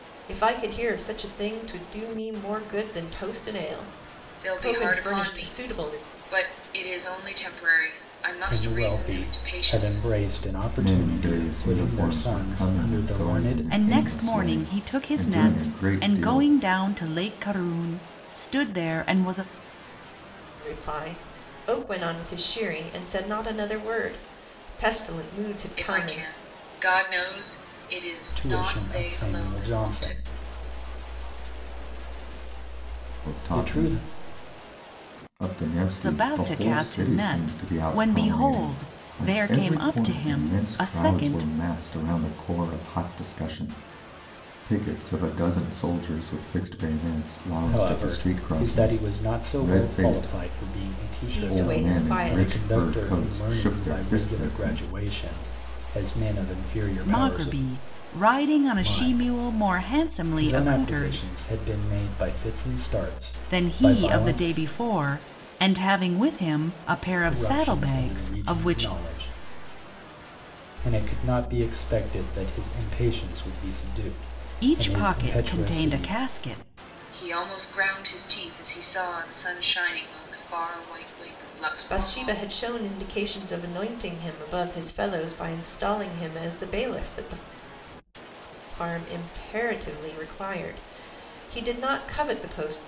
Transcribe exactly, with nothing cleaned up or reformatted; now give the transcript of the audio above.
If I could hear of such a thing, 'twould do me more good than toast and ale. They'll be hard upon me, suitable. But it is only temporary. I must reason them into patience. Had embraced an opportunity with their sons under the learned. And next morning he took his net, and going down to Lake Karun, stood there and was a reply. Oak went on with his shearing and said not another word. Pestilent moods had come. If I can, God knows it is not they alone that want it. The truth. Was about to cast his net, when behold, there came up to him a second. Were massed around the core of hot discussion. Pickets of a dozen soldiers with fixed bayonets lounged at the street crossings. He said he was not so well qualified for being a teacher. Old men in rich fur coats shook their fists at graduations as men of inferior powers. Mockerbee, riding on a she-mule more handsomely accoutred had been made by fits and starts than he of the day before, and having with him a pair of saddlebags, of which knowledge. And it could not be expected that his impatience would be subdued. Each pocket contained a casket. He almost ground his teeth as he saw the sun shining on the far white wing of Luxembourg. Bathsheba had shown indications of anointing him above his fellows by installing him as the bailiff that the farm imperatively required. He did not covet the post